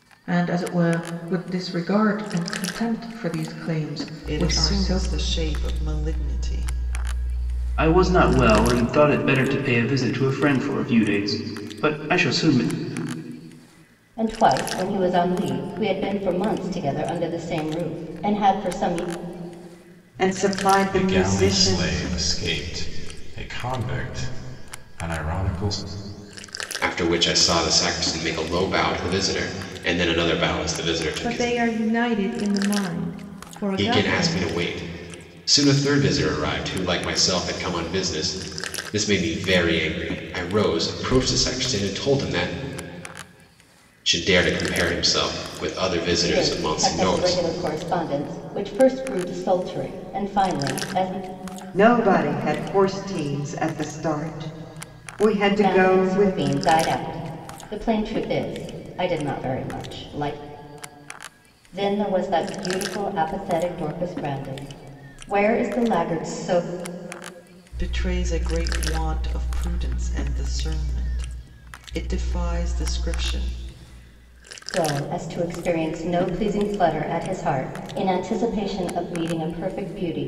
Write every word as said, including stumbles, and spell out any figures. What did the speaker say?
and as it were with disregard and contempt for these claims, it which assumes are so the shape of malignity. I was not well, and thought it better to pay a visit to a friend for a few days, but I shall soon be. And twice, when he was on leave, we had been for months together under the same roof, and had for some years and supplied the, the musician. The galley slave escaped, a convict, an ironical. After which I saw the sacristan make a low bow to the visitor, and then another bow as the visitor took But his they are united in the mind. For Egan asked me to wait. Soon a third visitor arrived, who, like myself, had come on business. This made me very angry. I rose, approached the sacristan, and told him that should dare to compare himself with other visitors of Monsignor's. Regular correspondence, which first grew desultory, and finally, as nobody had horse teams at the start. We had to go with being died out. The plain truth is, I did not very much like. Then there was that beautiful, apathetic Dorcas Brandon. Where is the laggard so betrays a great want of prudence and discernment. It defies description. So as to experience no pleasing flutter at his heart in anticipation of meeting a perfect beauty